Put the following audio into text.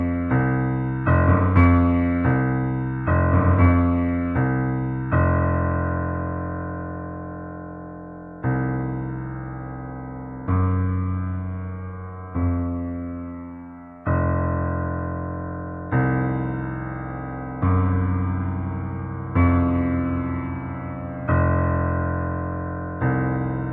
(no speech)